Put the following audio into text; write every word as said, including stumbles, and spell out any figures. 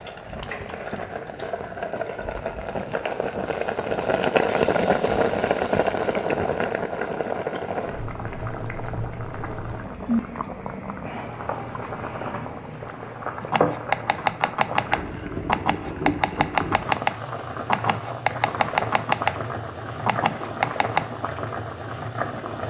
(no speech)